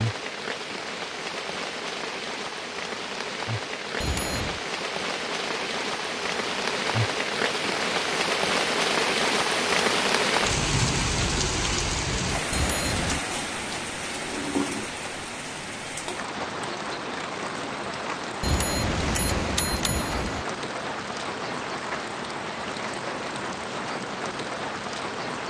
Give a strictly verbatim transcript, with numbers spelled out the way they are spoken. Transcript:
(no speech)